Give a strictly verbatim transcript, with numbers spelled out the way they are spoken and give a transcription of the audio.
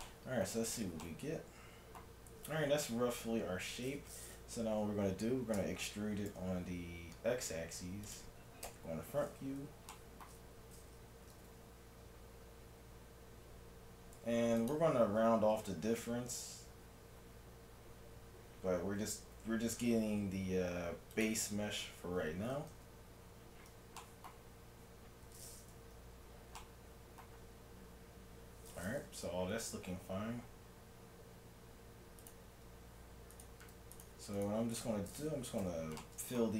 Alright, so let's see what we get. Alright, that's roughly our shape. So now what we're going to do, we're going to extrude it on the x-axis, on the front view. And we're going to round off the difference. But we're just we're just getting the uh, base mesh for right now. Alright, so all that's looking fine. So what I'm just going to do, I'm just going to fill the